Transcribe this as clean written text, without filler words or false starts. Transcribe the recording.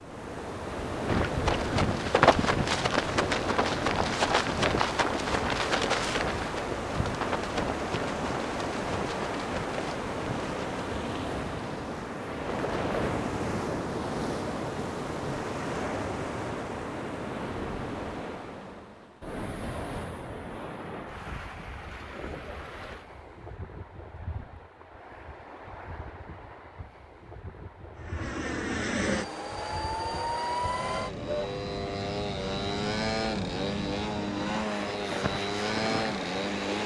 (no speech)